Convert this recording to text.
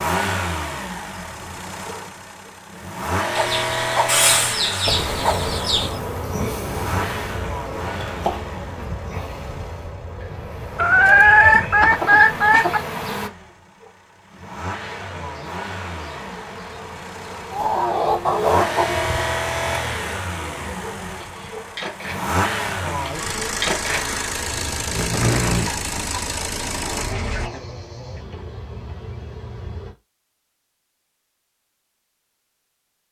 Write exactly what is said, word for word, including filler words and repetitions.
(no speech)